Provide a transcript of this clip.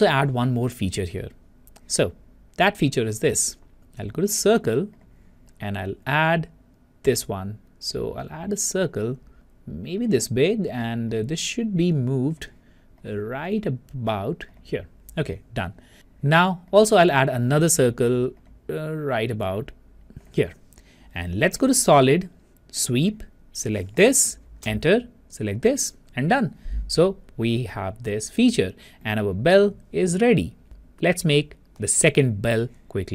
to add one more feature here. So that feature is this. I'll go to circle and I'll add this one. So I'll add a circle, maybe this big, and this should be moved right about here. Okay, done. Now also I'll add another circle right about here. And let's go to solid, sweep, select this, enter, select this, and done. So we have this feature and our bell is ready. Let's make the second bell quickly.